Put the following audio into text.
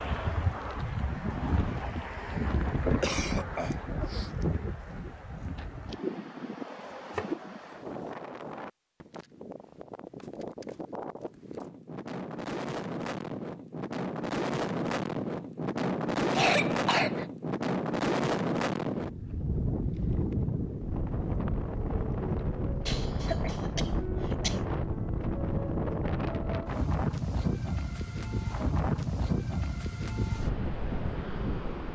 (no speech)